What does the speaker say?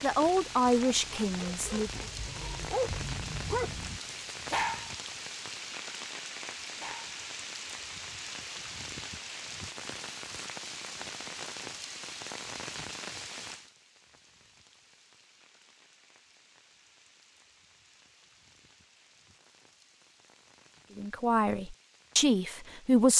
The old Irish kings lived. Inquiry. Chief, who was